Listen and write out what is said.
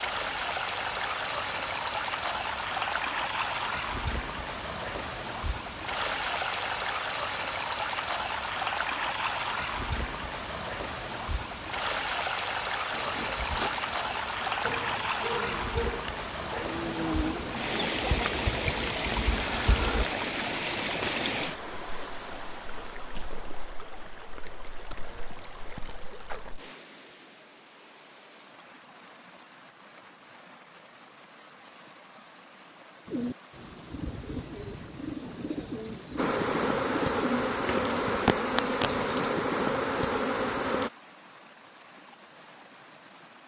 (no speech)